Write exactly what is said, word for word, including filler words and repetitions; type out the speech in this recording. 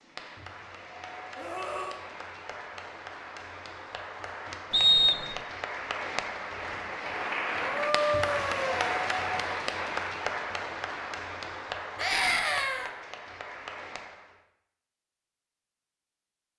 (no speech)